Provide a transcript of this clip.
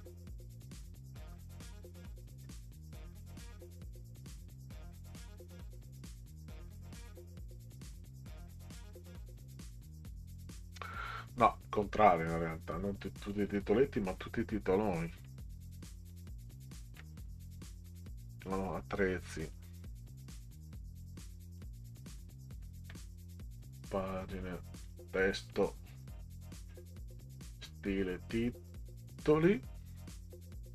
No, contrario in realtà, non tutti i titoletti, ma tutti i titoloni. No, attrezzi. Pagine, testo, stile, titoli.